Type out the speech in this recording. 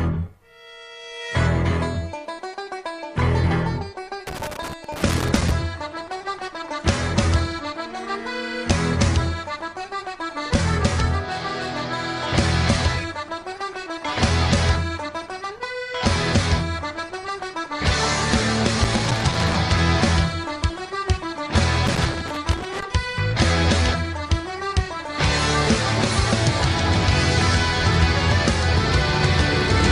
(no speech)